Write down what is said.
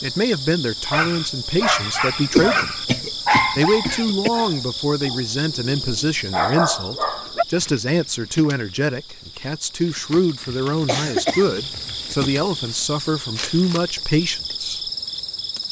It may have been their tolerance and patience that betrayed them. They wait too long before they resent an imposition or insult. Just as ants are too energetic and cats too shrewd for their own highest good, so the elephants suffer from too much patience.